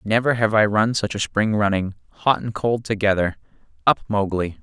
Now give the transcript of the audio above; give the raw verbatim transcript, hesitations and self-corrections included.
Never have I run such a spring running, hot and cold together. Up, Mowgli!